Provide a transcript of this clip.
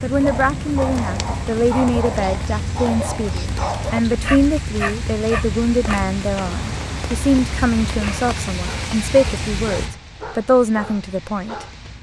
But when the bracken lay enough, the lady made a bed deftly and speedy, and between the three they laid the wounded man thereon. He seemed coming to himself somewhat, and spake a few words, but those nothing to the point.